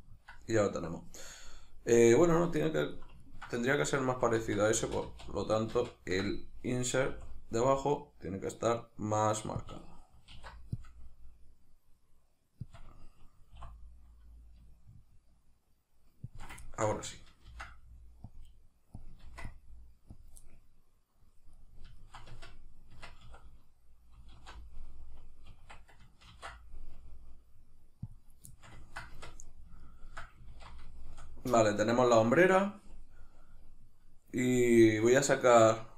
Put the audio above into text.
Y ya lo tenemos. Bueno, no, tendría que ser más parecido a eso, por lo tanto el insert de abajo tiene que estar más marcado. Ahora sí. Vale, tenemos la hombrera y voy a sacar